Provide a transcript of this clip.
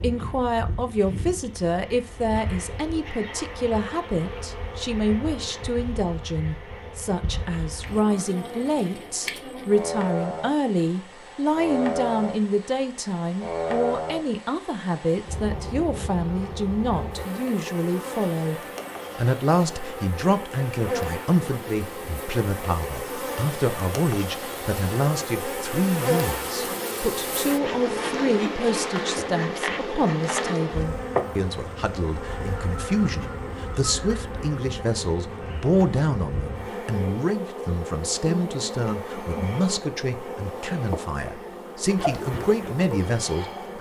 Inquire of your visitor if there is any particular habit she may wish to indulge in, such as rising late, retiring early, lying down in the daytime, or any other habit that your family do not usually follow. And at last he dropped anchor triumphantly in Plymouth Harbour, after a voyage that had lasted 3 years. Put 2 or 3 postage stamps upon this table. Europeans were huddled in confusion. The swift English vessels bore down on them and raked them from stem to stern with musketry and cannon fire, sinking a great many vessels